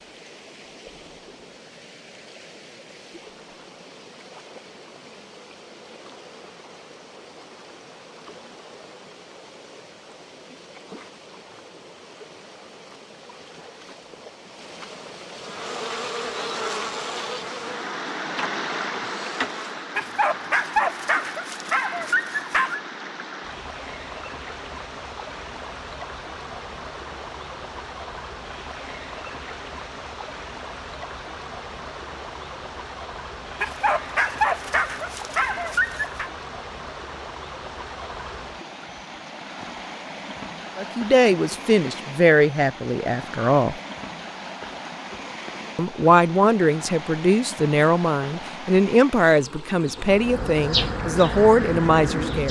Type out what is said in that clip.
Lucky Day was finished very happily after all. Wide wanderings have produced the narrow mind, and an empire has become as petty a thing as the hoard in a miser's garret.